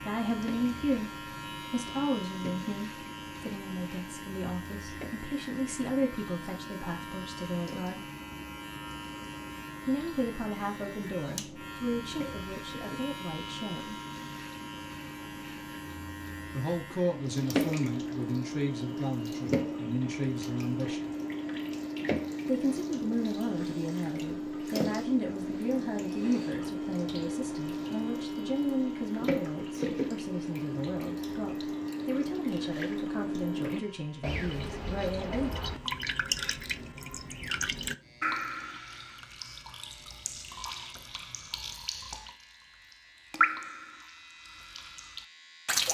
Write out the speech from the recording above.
I have remained here. Must always remain here, sitting on my desk in the office, and patiently see other people fetch their passports to go abroad. He now hit upon a half-open door, through a chink of which a faint light shone. The whole court was in a ferment with intrigues of gallantry and intrigues of ambition. They considered the moon alone to be inhabited. They imagined it was the real heart of the universe or planetary system, on which the genuine cosmopolites, or citizens of the world, dwelt. They were telling each other with a confidential interchange of ideas, right and left.